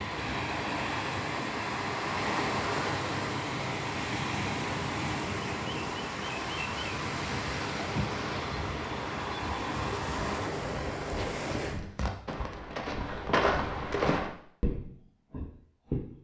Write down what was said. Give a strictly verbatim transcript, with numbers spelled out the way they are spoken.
(no speech)